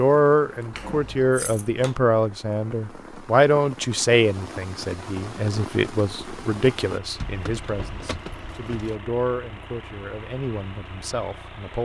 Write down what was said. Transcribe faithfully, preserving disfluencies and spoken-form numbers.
Door and courtier of the Emperor Alexander. Why don't you say anything, said he, as if it was ridiculous in his presence to be the adorer and courtier of anyone but himself, Napoleon.